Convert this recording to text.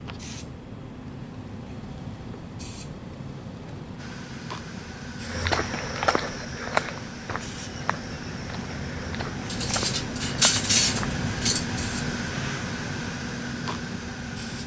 (no speech)